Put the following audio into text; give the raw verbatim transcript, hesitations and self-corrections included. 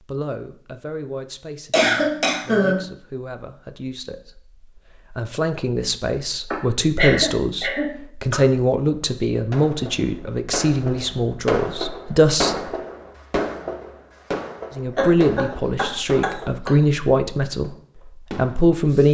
below a very wide space between the legs of whoever had used it, and flanking this space were two pedestals containing what looked to be a multitude of exceedingly small drawers, thus a brilliantly polished streak of greenish-white metal, and pulled from beneath